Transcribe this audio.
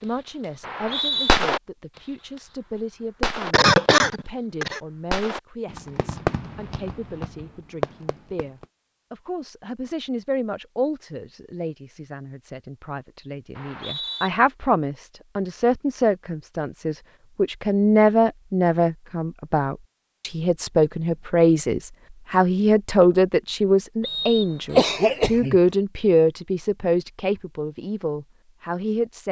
The Marchioness evidently thought that the future stability of the family depended on Mary's quiescence and capability for drinking beer. "Of course, her position is very much altered," Lady Susanna had said in private to Lady Amelia. "I have promised, under certain circumstances which can never come about." He had spoken her praises, how he had told her that she was an angel, too good and pure to be supposed capable of evil, how he had said